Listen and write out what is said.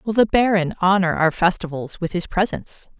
Will the Baron honor our festivals with his presence?